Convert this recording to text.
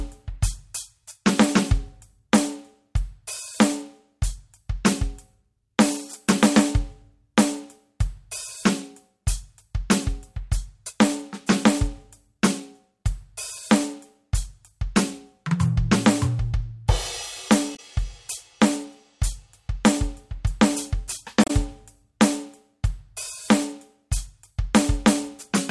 (no speech)